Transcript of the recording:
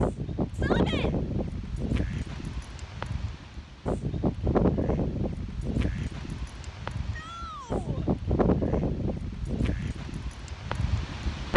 Stop it!